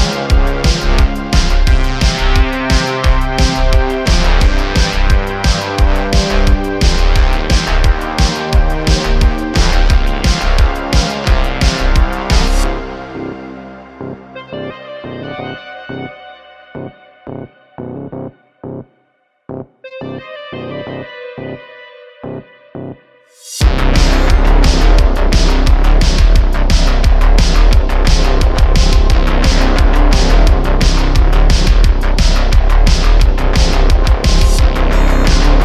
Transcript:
(no speech)